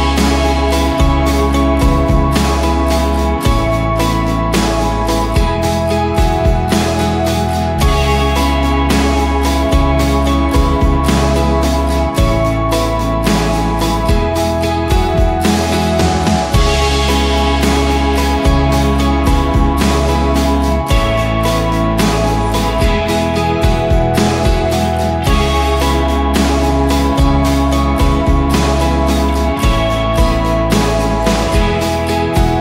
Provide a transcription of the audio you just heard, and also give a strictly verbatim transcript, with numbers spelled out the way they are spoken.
(no speech)